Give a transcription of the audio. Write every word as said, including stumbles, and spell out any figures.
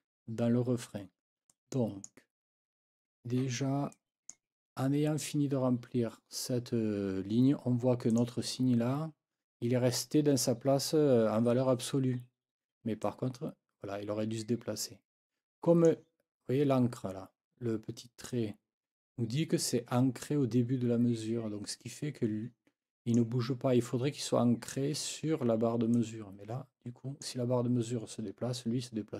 dans le refrain. Donc, déjà, en ayant fini de remplir cette euh, ligne, on voit que notre signe là, il est resté dans sa place euh, en valeur absolue. Mais par contre, voilà, il aurait dû se déplacer. Comme, vous voyez l'encre là, le petit trait nous dit que c'est ancré au début de la mesure. Donc, ce qui fait qu'il ne bouge pas. Il faudrait qu'il soit ancré sur la barre de mesure. Mais là, du coup, si la barre de mesure se déplace, lui se déplace.